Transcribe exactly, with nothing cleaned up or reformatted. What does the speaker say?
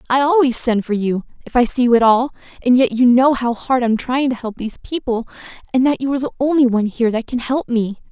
I always send for you if I see you at all, and yet you know how hard I'm trying to help these people, and that you are the only one here that can help me.